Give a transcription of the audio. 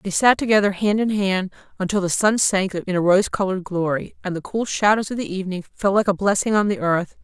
They sat together hand in hand until the sun sank in a rose-colored glory, and the cool shadows of the evening fell like a blessing on the earth